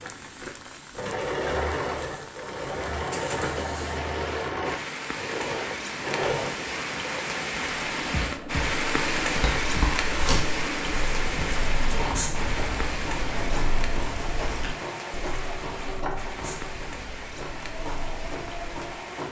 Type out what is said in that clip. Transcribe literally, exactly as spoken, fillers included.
(no speech)